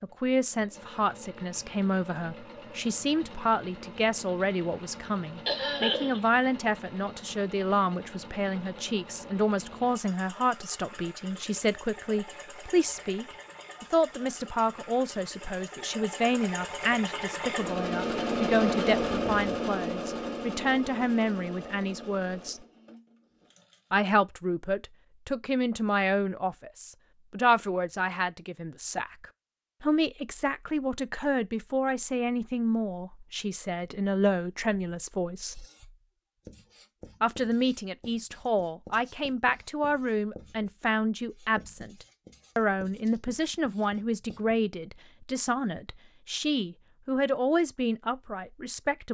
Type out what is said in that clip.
A queer sense of heartsickness came over her. She seemed partly to guess already what was coming, making a violent effort not to show the alarm which was paling her cheeks and almost causing her heart to stop beating. She said quickly, "Please speak." I thought that Mr. Parker also supposed that she was vain enough and despicable enough to go into depth of fine clothes, returned to her memory with Annie's words. "I helped Rupert, took him into my own office, but afterwards I had to give him the sack." "Tell me exactly what occurred before I say anything more," she said in a low, tremulous voice. "After the meeting at East Hall, I came back to our room and found you absent. Her own, in the position of one who is degraded, dishonoured. She, who had always been upright, respectable,